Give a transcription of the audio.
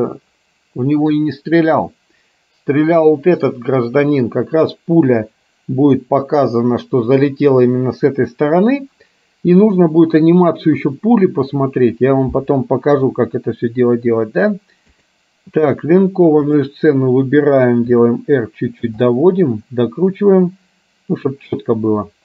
у него и не стрелял. Стрелял вот этот гражданин, как раз пуля будет показана, что залетела именно с этой стороны. И нужно будет анимацию еще пули посмотреть. Я вам потом покажу, как это все дело делать, да? Так, линкованную сцену выбираем, делаем R, чуть-чуть доводим, докручиваем, ну, чтобы четко было.